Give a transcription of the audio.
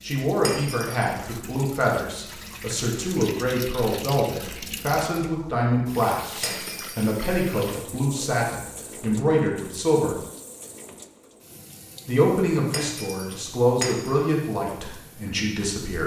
She wore a beaver hat with blue feathers, a surtout of gray pearl velvet, fastened with diamond clasps, and a petticoat of blue satin, embroidered with silver. The opening of this door disclosed a brilliant light, and she disappeared.